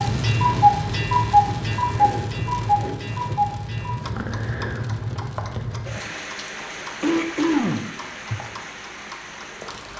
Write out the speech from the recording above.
(no speech)